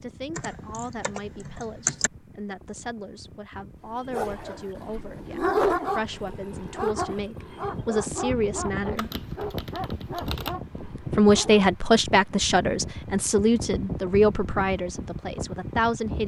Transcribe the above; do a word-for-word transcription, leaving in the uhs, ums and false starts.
To think that all that might be pillaged, and that the settlers would have all their work to do over again, fresh weapons and tools to make, was a serious matter, from which they had pushed back the shutters and saluted the real proprietors of the place with a thousand hideous